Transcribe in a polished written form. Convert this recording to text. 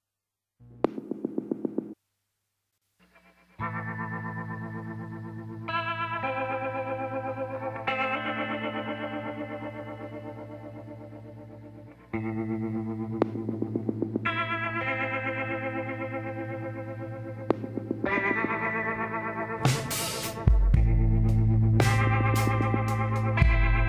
(no speech)